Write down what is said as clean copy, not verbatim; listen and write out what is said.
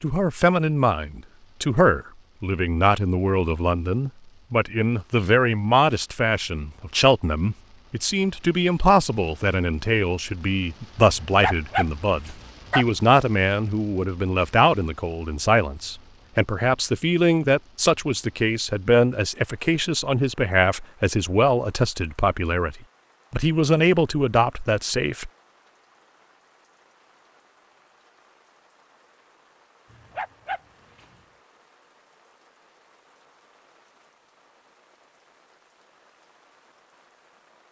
To her feminine mind, to her, living not in the world of London, but in the very modest fashion of Cheltenham, it seemed to be impossible that an entail should be thus blighted in the bud. He was not a man who would have been left out in the cold in silence, and perhaps the feeling that such was the case had been as efficacious on his behalf as his well-attested popularity. But he was unable to adopt that safe